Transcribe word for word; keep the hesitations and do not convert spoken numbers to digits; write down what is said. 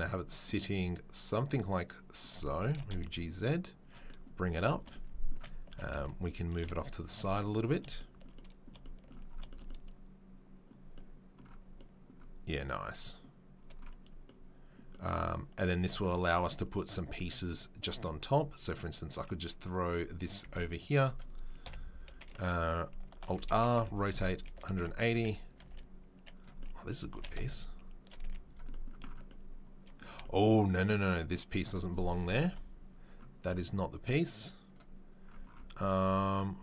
I have it sitting something like so, maybe G Z, bring it up. Um, we can move it off to the side a little bit. Yeah, nice. Um, and then this will allow us to put some pieces just on top. So for instance, I could just throw this over here. Uh, Alt R, rotate one hundred eighty. Oh, this is a good piece. Oh, no, no, no, this piece doesn't belong there. That is not the piece. Um,